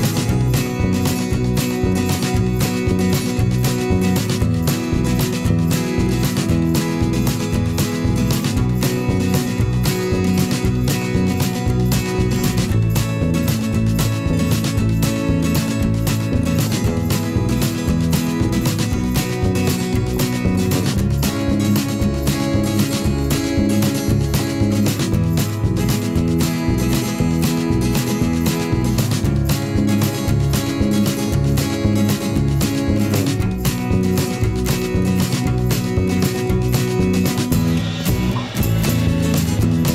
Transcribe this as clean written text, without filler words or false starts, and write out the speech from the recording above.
(no speech)